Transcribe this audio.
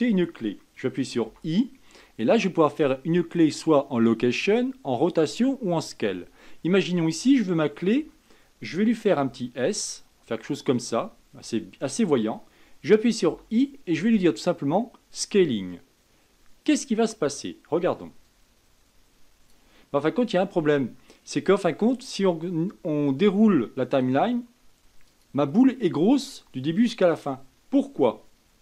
c'est une clé. J'appuie sur I et là je vais pouvoir faire une clé soit en location, en rotation ou en scale. Imaginons ici, je veux ma clé, je vais lui faire un petit S, faire quelque chose comme ça, assez voyant. J'appuie sur I et je vais lui dire tout simplement scaling. Qu'est-ce qui va se passer? Regardons. En fin de compte, il y a un problème. C'est qu'en fin de compte, si on déroule la timeline, ma boule est grosse du début jusqu'à la fin. Pourquoi?